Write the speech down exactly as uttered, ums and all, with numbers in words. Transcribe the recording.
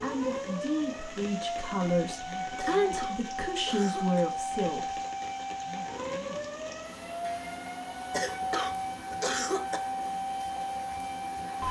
and deep rich colors, and the cushions were of silk.